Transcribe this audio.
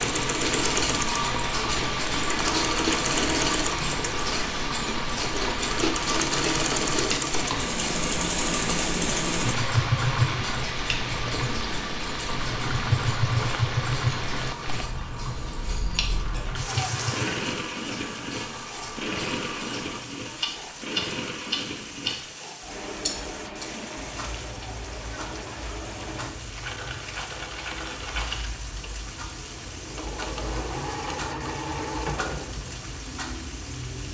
(no speech)